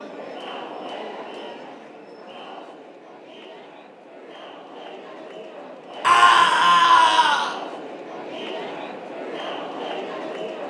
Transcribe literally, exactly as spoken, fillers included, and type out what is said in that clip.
(no speech)